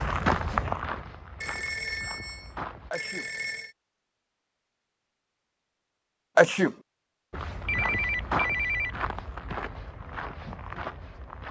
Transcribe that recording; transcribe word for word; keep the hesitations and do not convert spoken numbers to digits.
Achoo. Achoo.